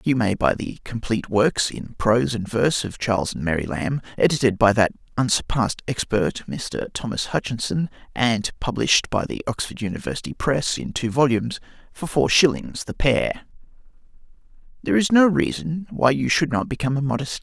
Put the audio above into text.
You may buy the complete works in prose and verse of Charles and Mary Lamb, edited by that unsurpassed expert, Mr. Thomas Hutchinson, and published by the Oxford University Press in 2 volumes for 4 shillings the pair. There is no reason why you should not become a modest